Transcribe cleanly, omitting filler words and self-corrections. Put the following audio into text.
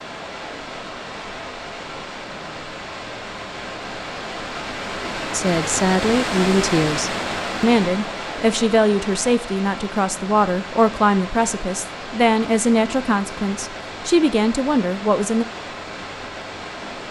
said sadly and in tears, demanding, if she valued her safety, not to cross the water or climb the precipice. Then, as a natural consequence, she began to wonder what was in the